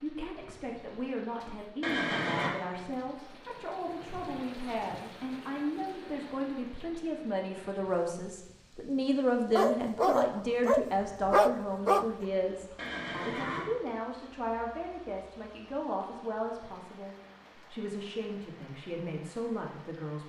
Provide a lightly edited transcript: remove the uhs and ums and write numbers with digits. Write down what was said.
You can't expect that we are not to have anything like it ourselves, after all the trouble we've had. And I know that there's going to be plenty of money for the Rosas, but neither of them had quite dared to ask Dr. Holmes for his. All we have to do now is to try our very best to make it go off as well as possible. She was ashamed to think she had made so light of the girl's